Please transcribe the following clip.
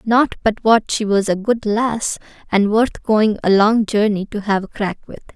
Not but what she was a good lass, and worth going a long journey to have a crack with.